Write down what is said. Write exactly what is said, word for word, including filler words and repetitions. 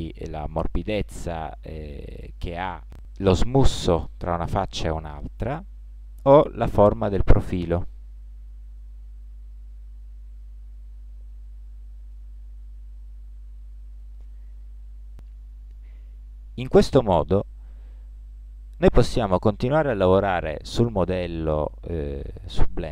la morbidezza eh, che ha lo smusso tra una faccia e un'altra, o la forma del profilo. In questo modo noi possiamo continuare a lavorare sul modello eh, su Blender